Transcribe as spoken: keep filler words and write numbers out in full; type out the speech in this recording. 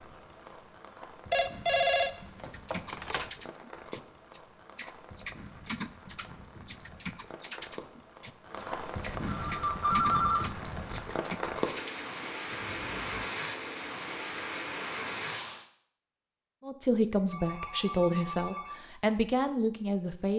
Till he comes back, she told herself, and began looking at the face